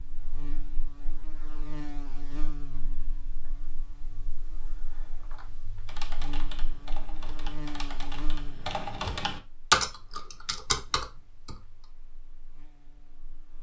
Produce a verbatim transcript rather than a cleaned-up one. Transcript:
(no speech)